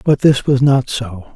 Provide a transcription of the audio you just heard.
But this was not so.